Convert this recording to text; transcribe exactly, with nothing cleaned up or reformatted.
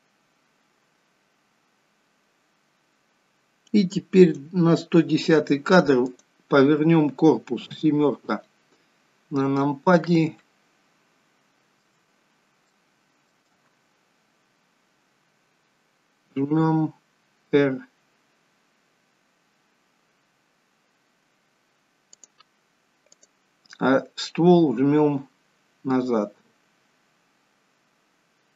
И теперь на сто десятый кадр повернем корпус семерка на нампаде. Жмем R. А ствол жмем назад.